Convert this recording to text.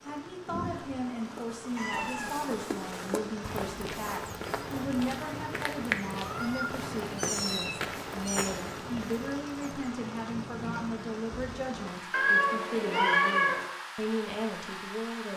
Had he thought of him and foreseen that his father's line would be first attacked, he would never have headed the mob in their pursuit of Phineas. Nay, he bitterly repented having forgotten the deliberate judgment which befitted his age, bringing Anna to the world